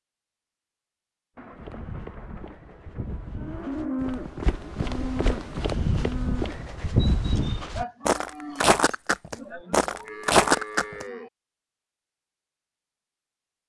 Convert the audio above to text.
(no speech)